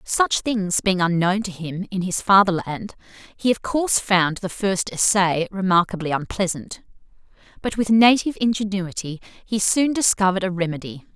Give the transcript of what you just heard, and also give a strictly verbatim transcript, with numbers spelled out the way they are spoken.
Such things being unknown to him in his fatherland, he of course found the first essay remarkably unpleasant. But with native ingenuity he soon discovered a remedy.